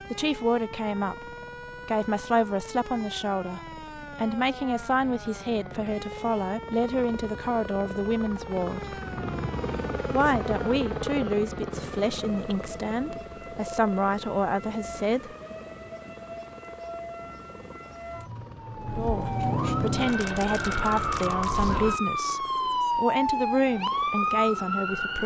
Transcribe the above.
The chief warder came up, gave Maslova a slap on the shoulder, and making a sign with his head for her to follow, led her into the corridor of the women's ward. "Why don't we too lose bits of flesh in the inkstand, as some writer or other has said?" Or pretending they had departed there on some business, or enter the room and gaze on her with approval.